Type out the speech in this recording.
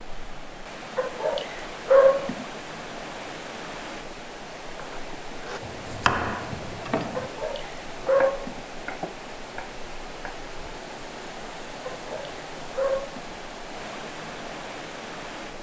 (no speech)